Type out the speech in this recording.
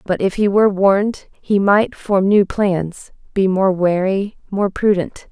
But if he were warned, he might form new plans, be more wary, more prudent.